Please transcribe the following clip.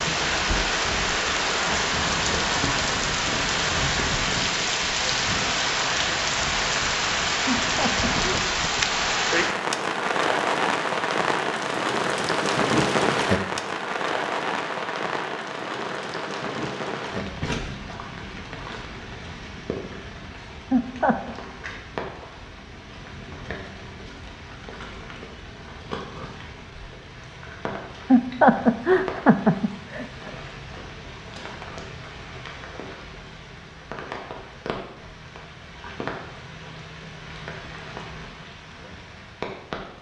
(no speech)